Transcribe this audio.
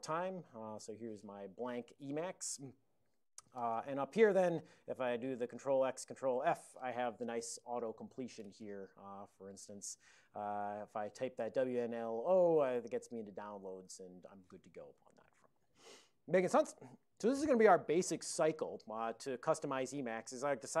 time. So here's my blank Emacs. And up here then, if I do the Control X, Control F, I have the nice auto completion here. For instance, if I type that WNLO, it gets me into downloads, and I'm good to go on that front. Making sense? So this is going to be our basic cycle to customize Emacs. Is I decide